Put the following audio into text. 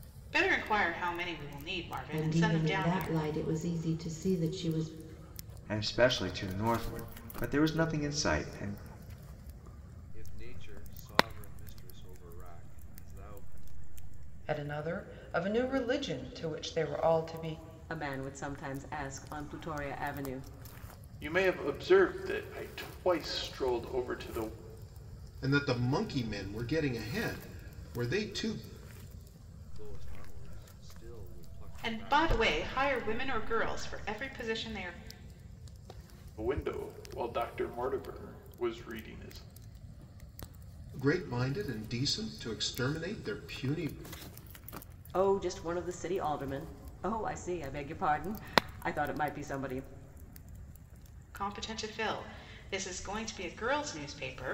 Better inquire how many we will need, Marvin, and send them down here. And even in that light, it was easy to see that she was... And especially to the northward. But there was nothing in sight, and... If nature, sovereign mistress over Iraq, as thou... At another, of a new religion to which they were all to be... A man would sometimes ask on Plutoria Avenue. You may have observed that I twice strolled over to the... And that the monkey men were getting ahead. Were they too... And by the way, hire women or girls for every position they are... A window while Dr. Mortimer was reading his... Great-minded and decent to exterminate their puny... Oh, just one of the city aldermen. Oh, I see, I beg your pardon. I thought it might be somebody... Competent to fill. This is going to be a girls' newspaper.